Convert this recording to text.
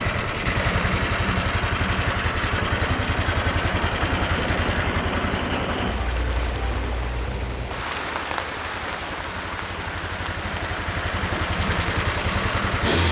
(no speech)